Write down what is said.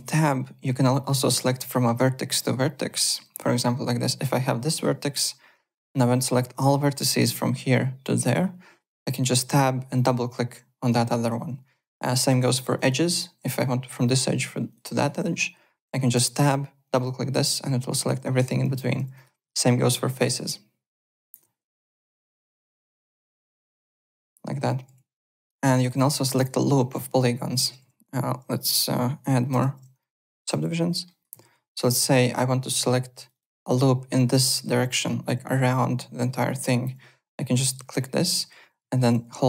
tab, you can also select from a vertex to vertex. For example, like this. If I have this vertex, and I want to select all vertices from here to there, I can just tab and double click on that other one. Same goes for edges. If I want from this edge to that edge, I can just tab, double click this, and it will select everything in between. Same goes for faces. Like that. And you can also select a loop of polygons. Let's add more subdivisions. So let's say I want to select a loop in this direction, like around the entire thing. I can just click this and then hold